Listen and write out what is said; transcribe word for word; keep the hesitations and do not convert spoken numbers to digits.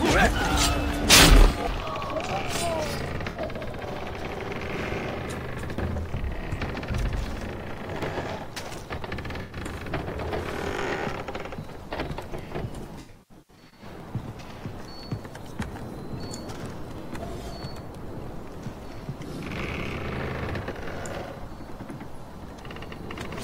(no speech)